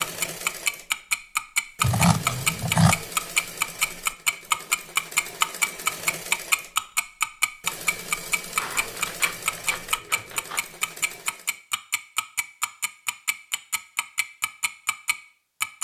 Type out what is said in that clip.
(no speech)